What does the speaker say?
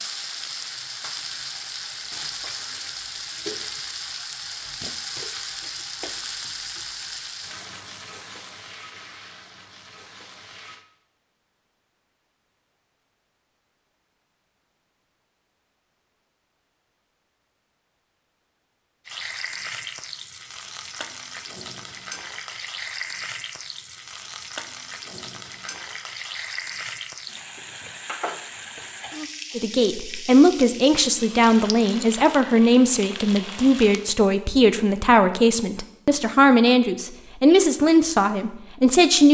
To the gate, and looked as anxiously down the lane as ever her namesake in the Bluebeard story peered from the tower casement. Mr. Harmon Andrews and Mrs. Lynde saw him, and said she knew